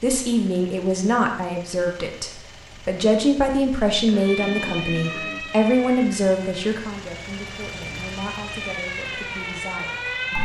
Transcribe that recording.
This evening it was not, I observed it. But judging by the impression made on the company, everyone observed that your conduct in the courtroom will not altogether look to be desired.